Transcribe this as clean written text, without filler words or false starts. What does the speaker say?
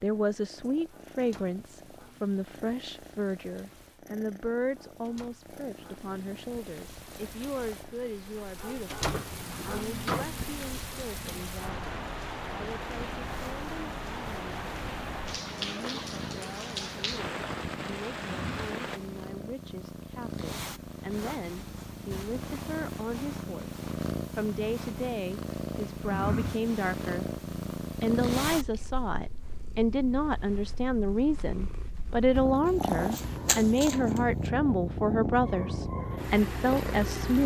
There was a sweet fragrance from the fresh verdure, and the birds almost perched upon her shoulders. If you are as good as you are beautiful, I will dress you in silk and velvet. I will place a golden crown in my richest castle. And then he lifted her on his horse. From day to day, his brow became darker, and Eliza saw it, and did not understand the reason, but it alarmed her, and made her heart tremble for her brothers, and felt as smooth